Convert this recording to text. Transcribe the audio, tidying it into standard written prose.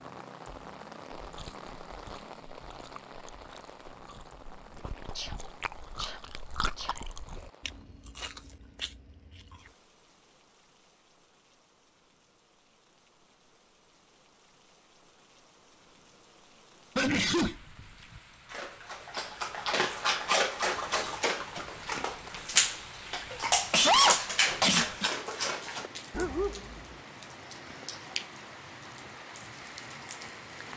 (no speech)